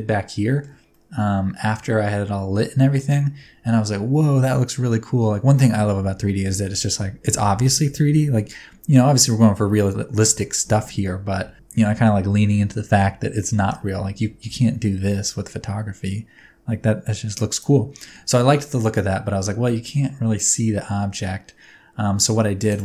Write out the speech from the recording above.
back here after I had it all lit and everything, and I was like, whoa, that looks really cool. Like, one thing I love about 3D is that it's just like, it's obviously 3D. Like, you know, obviously we're going for realistic stuff here, but you know, I kind of like leaning into the fact that it's not real. Like, you can't do this with photography. Like, that just looks cool. So I liked the look of that, but I was like, well, you can't really see the object. So what I did